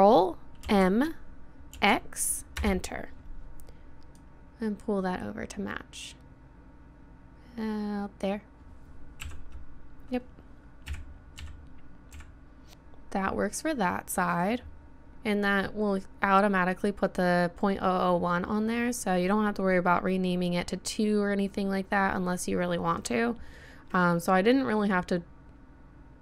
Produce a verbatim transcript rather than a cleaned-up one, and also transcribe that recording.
Control M X, enter. And pull that over to match. Out uh, there. Yep. That works for that side. And that will automatically put the point zero zero one on there, so you don't have to worry about renaming it to two or anything like that unless you really want to. Um, so I didn't really have to